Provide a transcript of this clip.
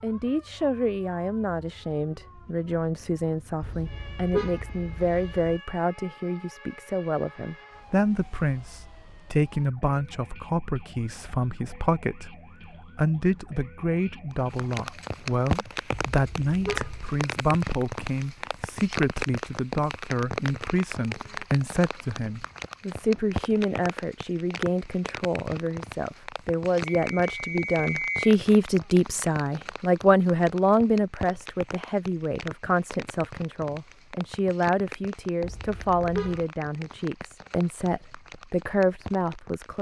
"Indeed, Cherie, I am not ashamed," rejoined Suzanne softly, "and it makes me very, very proud to hear you speak so well of him." Then the prince, taking a bunch of copper keys from his pocket, undid the great double lock. Well, that night Prince Bumpo came secretly to the doctor in prison and said to him. With superhuman effort she regained control over herself. There was yet much to be done. She heaved a deep sigh, like one who had long been oppressed with the heavy weight of constant self-control, and she allowed a few tears to fall unheeded down her cheeks, and said, "The curved mouth was closed."